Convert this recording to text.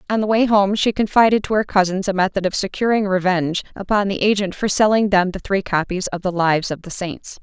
On the way home, she confided to her cousins a method of securing revenge upon the agent for selling them the 3 copies of the Lives of the Saints.